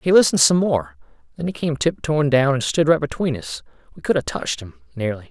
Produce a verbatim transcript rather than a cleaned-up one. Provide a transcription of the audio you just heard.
He listened some more. Then he came tiptoeing down and stood right between us. We could have touched him, nearly.